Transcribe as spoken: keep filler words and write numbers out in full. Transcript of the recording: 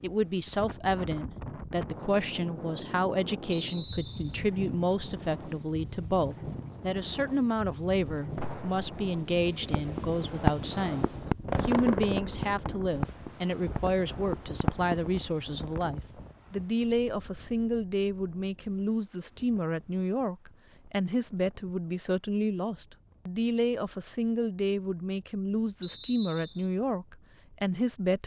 it would be self-evident that the question was how education could contribute most effectively to both. That a certain amount of labor must be engaged in goes without saying. Human beings have to live, and it requires work to supply the resources of life. The delay of a single day would make him lose the steamer at New York, and his bet would be certainly lost. The delay of a single day would make him lose the steamer at New York, and his bet